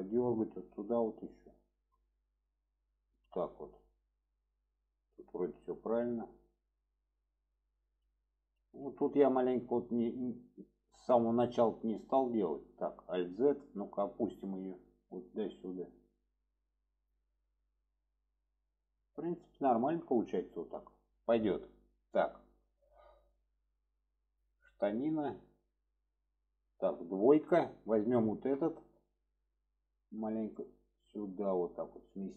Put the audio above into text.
дергать вот туда вот еще. Так вот. Тут вроде все правильно. Ну, тут я маленько вот с самого начала не стал делать. Так, Alt-Z. Ну-ка опустим ее вот до сюда. В принципе, нормально получается вот так. Пойдет. Так. Штанина. Так, двойка. Возьмем вот этот. Маленько сюда вот так вот сместим.